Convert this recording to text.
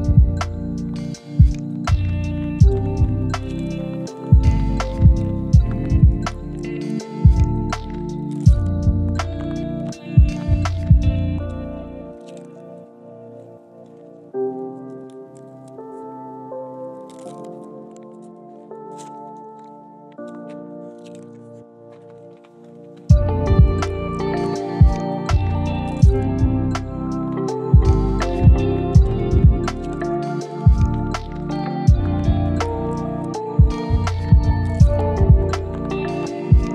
(no speech)